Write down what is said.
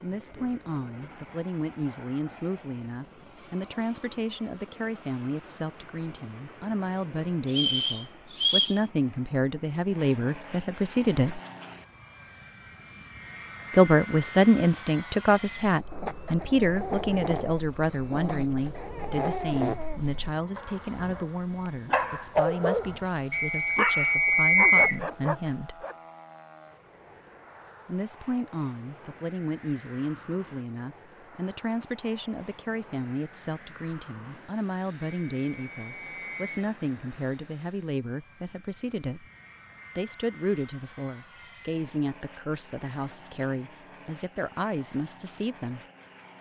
From this point on, the flitting went easily and smoothly enough, and the transportation of the Carey family itself to Greentown, on a mild budding day in April, was nothing compared to the heavy labour that had preceded it. Gilbert, with sudden instinct, took off his hat, and Peter, looking at his elder brother wonderingly, did the same. When the child is taken out of the warm water, its body must be dried with a kerchief of prime cotton unhemmed. From this point on, the flitting went easily and smoothly enough, and the transportation of the Carey family itself to Greentown, on a mild budding day in April, was nothing compared to the heavy labour that had preceded it. They stood rooted to the floor, gazing at the curse of the house of Carey, as if their eyes must deceive them.